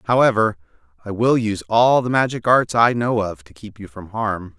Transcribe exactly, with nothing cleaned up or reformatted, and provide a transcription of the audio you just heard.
However, I will use all the magic arts I know of to keep you from harm.